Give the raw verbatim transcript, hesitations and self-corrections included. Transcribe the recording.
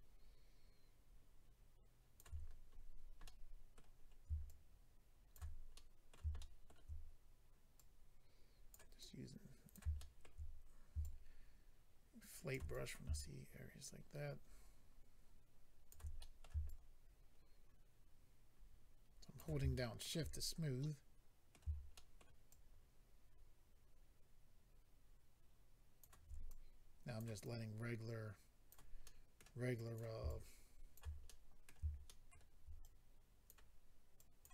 Just using a inflate brush when I see areas like that. So I'm holding down Shift to smooth. Now I'm just letting regular, regular uh,